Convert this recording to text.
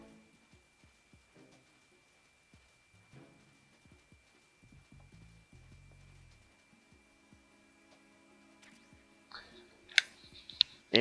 (no speech)